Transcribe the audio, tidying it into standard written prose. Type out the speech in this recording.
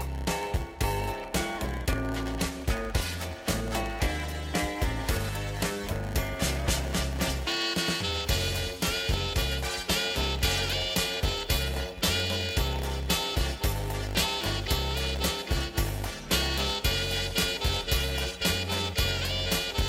(no speech)